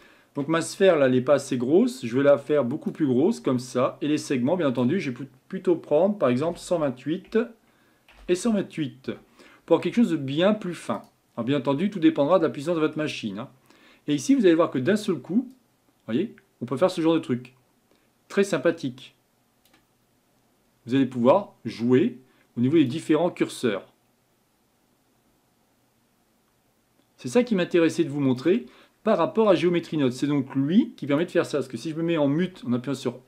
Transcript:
Donc ma sphère là, elle n'est pas assez grosse, je vais la faire beaucoup plus grosse comme ça. Et les segments, bien entendu, je vais plutôt prendre par exemple 128 et 128 pour quelque chose de bien plus fin. Alors bien entendu, tout dépendra de la puissance de votre machine, hein. Et ici, vous allez voir que d'un seul coup, vous voyez, on peut faire ce genre de truc. Très sympathique. Vous allez pouvoir jouer au niveau des différents curseurs. C'est ça qui m'intéressait de vous montrer par rapport à Geometry Note. C'est donc lui qui permet de faire ça. Parce que si je me mets en mute en appuyant sur